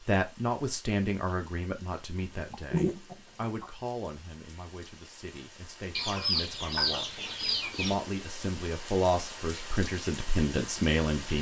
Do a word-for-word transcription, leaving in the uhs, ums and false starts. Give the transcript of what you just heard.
that notwithstanding our agreement not to meet that day, I would call on him in my way to the city and stay five minutes by my walk. The motley assembly of philosophers, printers, and dependents, male and female,